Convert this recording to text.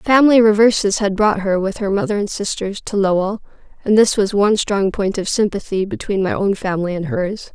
Family reverses had brought her with her mother and sisters to Lowell, and this was one strong point of sympathy between my own family and hers.